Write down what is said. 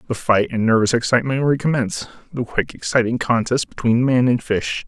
The fight and nervous excitement recommence. The quick, exciting contest between man and fish.